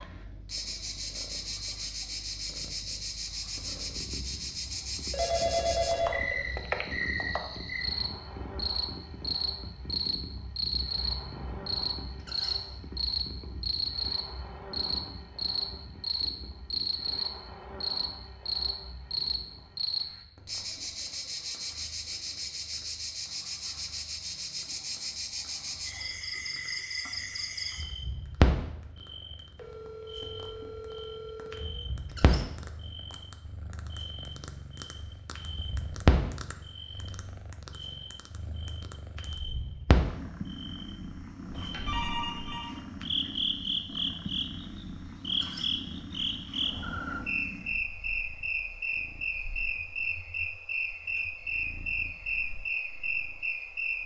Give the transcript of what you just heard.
(no speech)